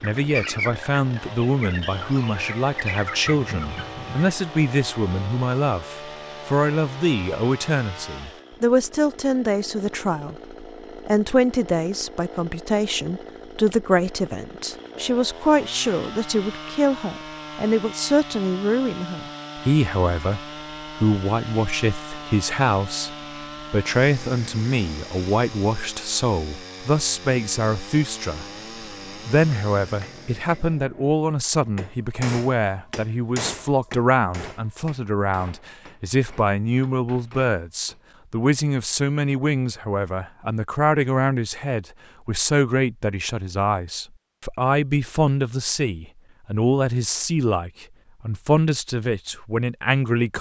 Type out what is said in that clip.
Never yet have I found the woman by whom I should like to have children, unless it be this woman whom I love. For I love thee, O Eternity. There were still 10 days to the trial, and 20 days, by computation, to the great event. She was quite sure that he would kill her, and it would certainly ruin her. He, however, who whitewasheth his house, betrayeth unto me a whitewashed soul. Thus spake Zarathustra. Then, however, it happened that all on a sudden he became aware that he was flocked around and fluttered around, as if by innumerable birds. The whizzing of so many wings, however, and the crowding around his head was so great that he shut his eyes. For I be fond of the sea, and all that is sea-like, and fondest of it when it angrily